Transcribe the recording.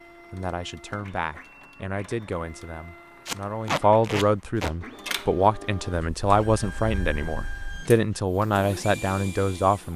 and that I should turn back. And I did go into them. Not only followed the road through them, but walked into them until I wasn't frightened anymore. Did it until one night I sat down and dozed off